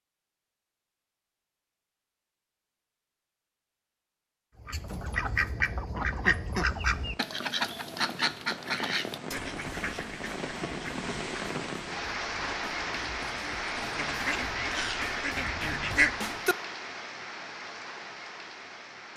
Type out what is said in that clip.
(no speech)